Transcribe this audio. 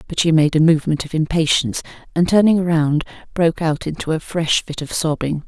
but she made a movement of impatience, and turning around, broke out into a fresh fit of sobbing.